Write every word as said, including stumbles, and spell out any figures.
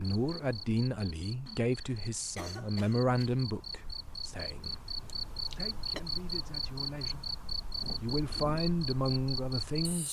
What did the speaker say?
Nur ad-Din Ali gave to his son a memorandum book, saying, "Take and read it at your leisure. You will find, among other things,